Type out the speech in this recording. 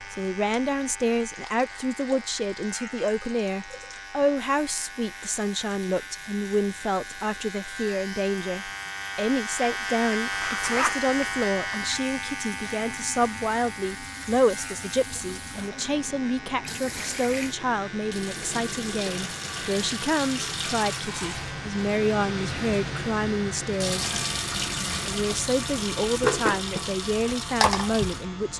So they ran downstairs and out through the woodshed into the open air. Oh, how sweet the sunshine looked and the wind felt after their fear and danger. Emmy sank down and tossed on the floor, and she and Kitty began to sob wildly. Lois was the gypsy, and the chase and recapture of the stolen child made an exciting game. "There she comes!" cried Kitty, as Marianne was heard climbing the stairs. They were so busy all the time that they rarely found a moment in which